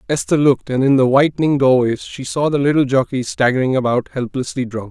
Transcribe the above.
Esther looked, and in the whitening doorways she saw the little jockeys staggering about, helplessly drunk.